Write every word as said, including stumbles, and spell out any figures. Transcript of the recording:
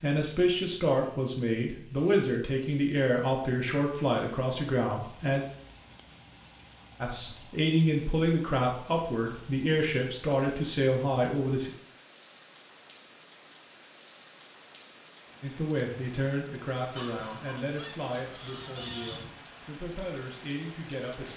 An auspicious start was made, the WHIZZER taking the air after a short flight across the ground, and as, aiding in pulling the craft upward, the airship started to sail high over the sea. Against the wind, they turned the craft around and let it fly with full gale, the propellers aiding to get up a